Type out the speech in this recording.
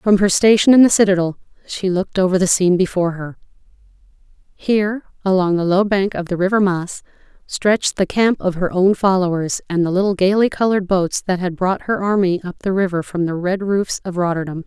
From her station in the citadel, she looked over the scene before her. Here, along the low bank of the River Maas, stretched the camp of her own followers and the little gaily colored boats that had brought her army up the river from the red roofs of Rotterdam.